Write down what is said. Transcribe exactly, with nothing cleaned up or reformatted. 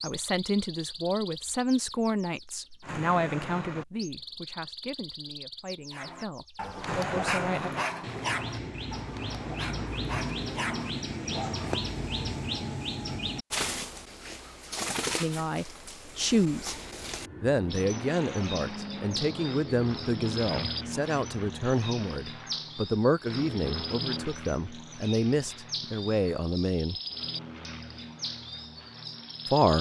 I was sent into this war with seven score knights. Now I have encountered with thee, which hast given to me of fighting my fill. Therefore so I have... I choose. Then they again embarked, and taking with them the gazelle, set out to return homeward. But the murk of evening overtook them, and they missed their way on the main. Far